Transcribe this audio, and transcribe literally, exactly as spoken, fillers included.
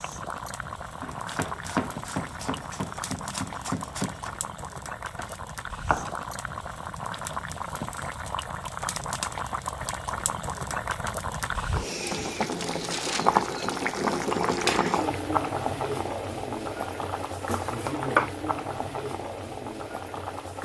(no speech)